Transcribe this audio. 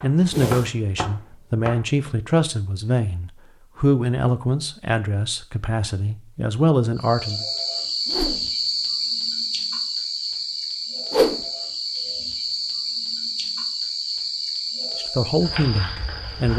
In this negotiation, the man chiefly trusted was Vane, who in eloquence, address, capacity, as well as in art and the whole kingdom, and